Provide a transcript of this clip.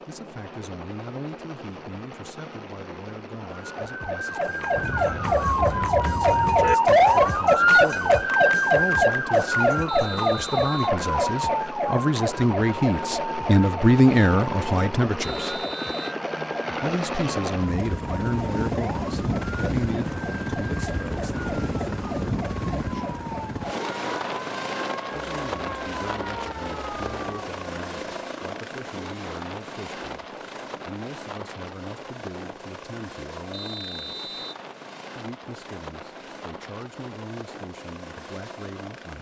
This effect is owing not only to the heat being intercepted by the wire gauze as it passes through the lens, which has its temperature become supportable, but also to the singular power which the body possesses of resisting great heats and of breathing air of high temperatures. All these pieces are made of iron wire gauze, having in it between its threads the heavy thin film of varnish. Such an engine must be very wretchedly pure wood aluminium, like a fisherman or an old fish boat, and most of us have enough to do to attend to our own wharves. Weak misgivings. They charged my earlier station with a black rating on